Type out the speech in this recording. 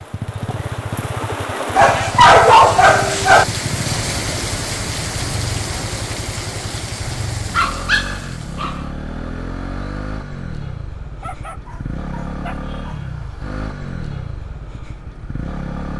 (no speech)